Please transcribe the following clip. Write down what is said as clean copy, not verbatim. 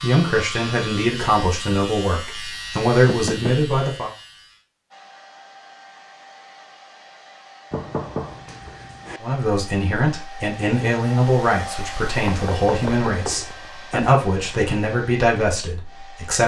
The young Christian had indeed accomplished a noble work, and whether it was admitted by the father one of those inherent and inalienable rights which pertain to the whole human race, and of which they can never be divested, except